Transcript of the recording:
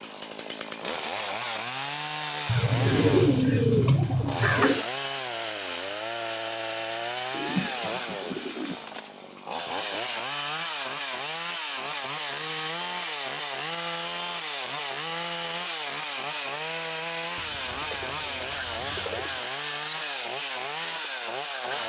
(no speech)